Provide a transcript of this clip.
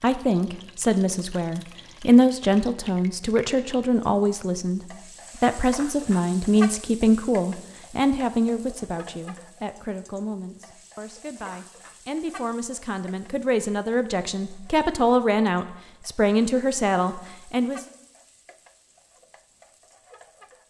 "I think," said Mrs. Ware, in those gentle tones to which her children always listened, "that presence of mind means keeping cool and having your wits about you at critical moments." Horace, goodbye. And before Mrs. Condiment could raise another objection, Capitola ran out, sprang into her saddle, and was